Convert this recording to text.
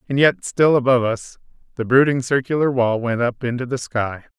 and yet still above us, the brooding circular wall went up into the sky.